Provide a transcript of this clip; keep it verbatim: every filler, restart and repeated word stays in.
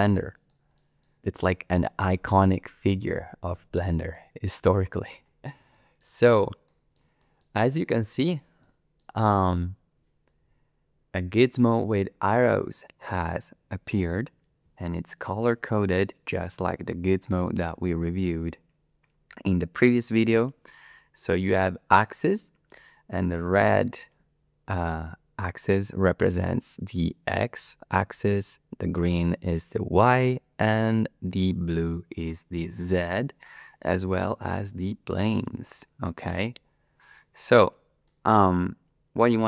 Blender. It's like an iconic figure of Blender historically. So as you can see, um, a gizmo with arrows has appeared, and it's color coded just like the gizmo that we reviewed in the previous video. So you have axis, and the red uh, axis represents the X axis, the green is the Y, and the blue is the Z, as well as the planes. Okay, so um, what you want